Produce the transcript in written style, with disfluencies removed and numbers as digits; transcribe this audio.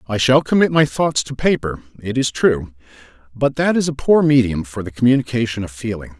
I shall commit my thoughts to paper, it is true, but that is a poor medium for the communication of feeling.